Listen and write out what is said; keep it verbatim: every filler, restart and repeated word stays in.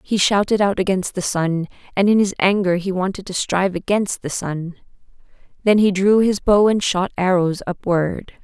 He shouted out against the sun, and in his anger he wanted to strive against the sun. Then he drew his bow and shot arrows upward.